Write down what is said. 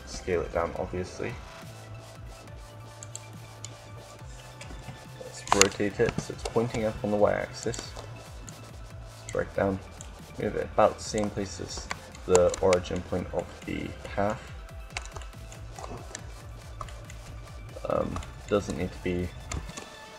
scale it down, obviously. Let's rotate it so it's pointing up on the y-axis. Let's drag down, move it about the same place as the origin point of the path. Doesn't need to be